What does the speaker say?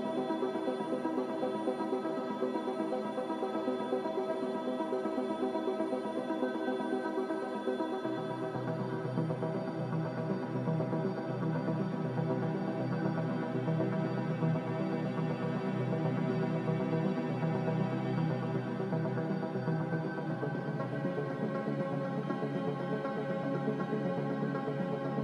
(no speech)